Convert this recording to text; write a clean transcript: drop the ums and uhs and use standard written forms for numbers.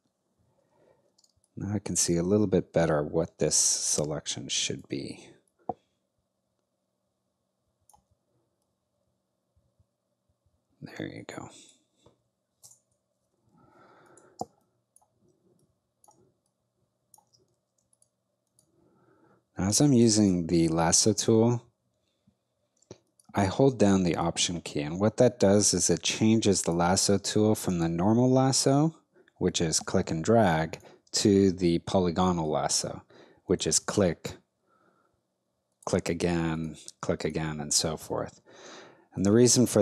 Now I can see a little bit better what this selection should be. There you go. Now, as I'm using the lasso tool, I hold down the Option key, and what that does is it changes the lasso tool from the normal lasso, which is click and drag, to the polygonal lasso, which is click, click again, and so forth. And the reason for